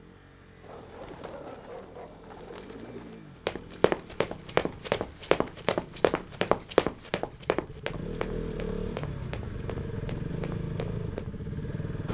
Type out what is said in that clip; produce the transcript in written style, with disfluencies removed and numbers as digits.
(no speech)